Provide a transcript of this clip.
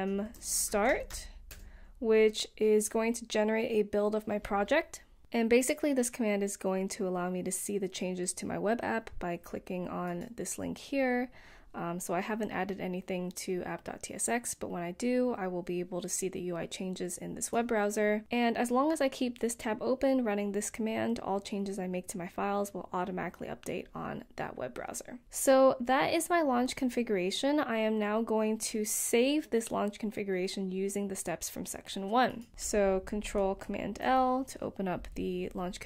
start, which is going to generate a build of my project. And basically this command is going to allow me to see the changes to my web app by clicking on this link here. So I haven't added anything to app.tsx, but when I do, I will be able to see the UI changes in this web browser. And as long as I keep this tab open running this command, all changes I make to my files will automatically update on that web browser. So that is my launch configuration. I am now going to save this launch configuration using the steps from section 1. So Control-Command-L to open up the launch